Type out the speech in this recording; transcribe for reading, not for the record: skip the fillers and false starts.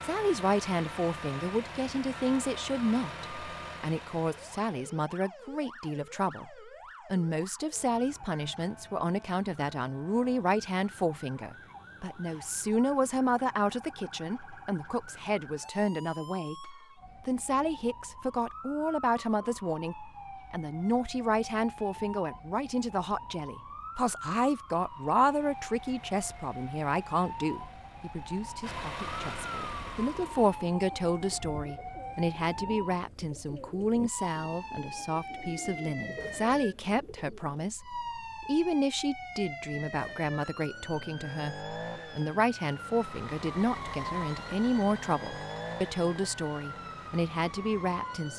Sally's right-hand forefinger would get into things it should not, and it caused Sally's mother a great deal of trouble. And most of Sally's punishments were on account of that unruly right-hand forefinger. But no sooner was her mother out of the kitchen, and the cook's head was turned another way, than Sally Hicks forgot all about her mother's warning, and the naughty right-hand forefinger went right into the hot jelly. "'Cause I've got rather a tricky chess problem here I can't do." He produced his pocket chessboard. The little forefinger told a story, and it had to be wrapped in some cooling salve and a soft piece of linen. Sally kept her promise, even if she did dream about Grandmother Great talking to her, and the right-hand forefinger did not get her into any more trouble. It told a story, and it had to be wrapped in